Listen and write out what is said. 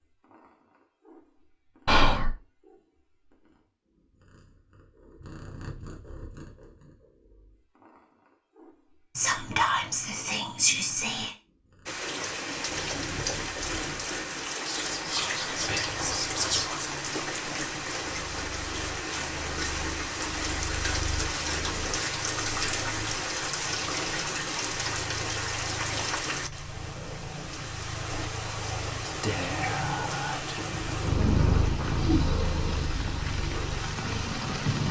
Sometimes the things you see